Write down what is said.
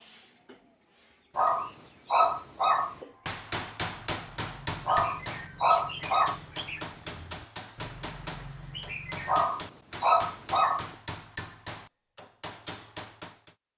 (no speech)